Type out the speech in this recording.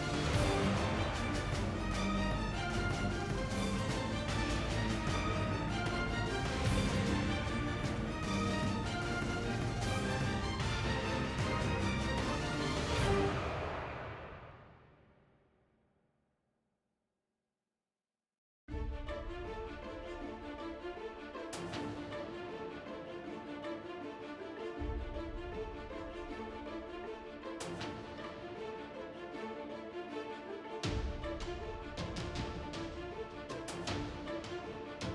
(no speech)